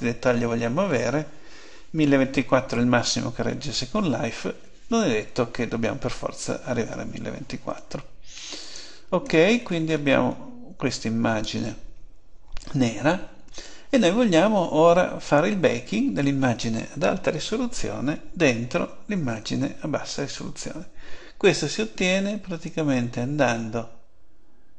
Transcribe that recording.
dettagli vogliamo avere, 1024 è il massimo che regge Second Life, non è detto che dobbiamo per forza arrivare a 1024. Ok, quindi abbiamo questa immagine nera e noi vogliamo ora fare il baking dell'immagine ad alta risoluzione dentro l'immagine a bassa risoluzione. Questo si ottiene praticamente andando